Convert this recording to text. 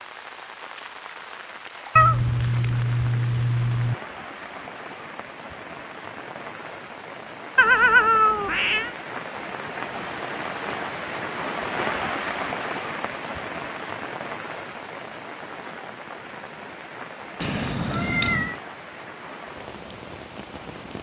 (no speech)